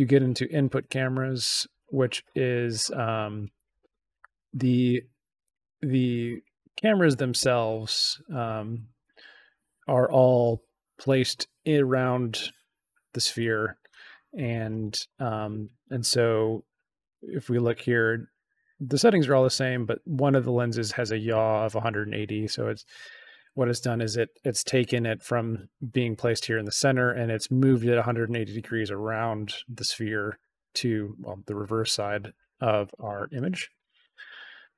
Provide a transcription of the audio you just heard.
you get into input cameras, which is the cameras themselves are all placed around the sphere, and so if we look here, the settings are all the same, but one of the lenses has a yaw of 180. So it's what it's done is it's taken it from being placed here in the center, and it's moved it 180 degrees around the sphere to, well, the reverse side of our image.